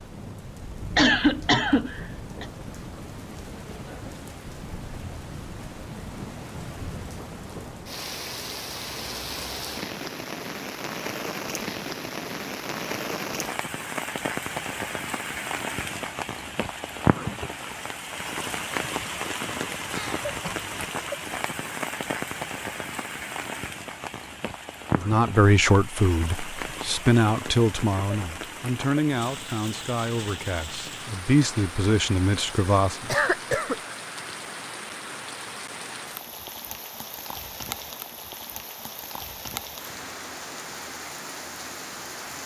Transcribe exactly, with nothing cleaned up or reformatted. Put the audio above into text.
Not very short food. Spin out till tomorrow night. On turning out, found sky overcast. A beastly position amidst crevasses.